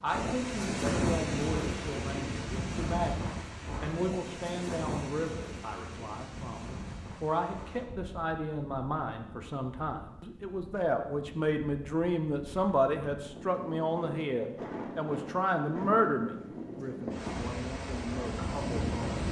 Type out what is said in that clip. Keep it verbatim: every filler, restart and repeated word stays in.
I think you need to add more to Sylvania. It's too bad. And we will stand down the river, I replied promptly, for I had kept this idea in my mind for some time. It was that which made me dream that somebody had struck me on the head and was trying to murder me. Griffin explained in the most humble